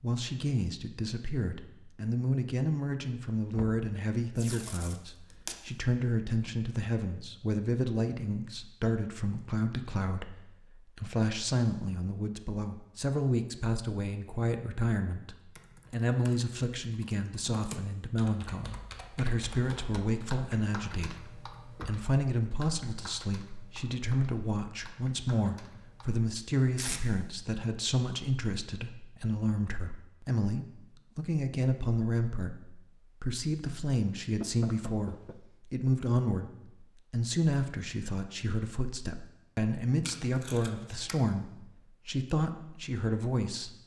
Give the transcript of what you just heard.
While she gazed, it disappeared, and the moon again emerging from the lurid and heavy thunderclouds, she turned her attention to the heavens, where the vivid lightnings darted from cloud to cloud and flashed silently on the woods below. Several weeks passed away in quiet retirement, and Emily's affliction began to soften into melancholy, but her spirits were wakeful and agitated, and finding it impossible to sleep, she determined to watch once more for the mysterious appearance that had so much interested and alarmed her. Emily, looking again upon the rampart, perceived the flame she had seen before. It moved onward, and soon after she thought she heard a footstep, and amidst the uproar of the storm, she thought she heard a voice,